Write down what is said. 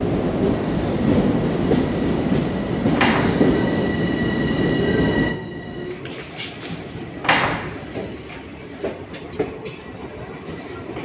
(no speech)